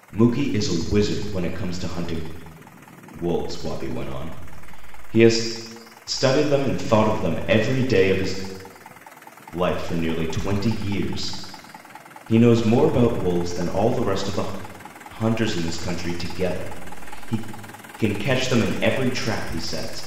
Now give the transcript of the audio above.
Mookie is a wizard when it comes to hunting wolves, Wabi went on. He has studied them and thought of them every day of his life for nearly 20 years. He knows more about wolves than all the rest of the hunters in this country together. He can catch them in every trap he sets,